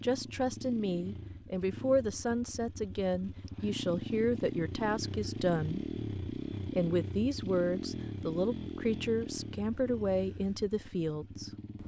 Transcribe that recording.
Just trust in me, and before the sun sets again you shall hear that your task is done." And with these words the little creature scampered away into the fields.